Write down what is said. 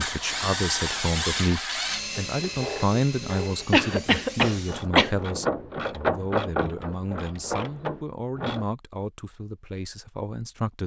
which others had formed of me, and I did not find that I was considered inferior to my fellows, though there were among them some who were already marked out to fill the places of our instructors.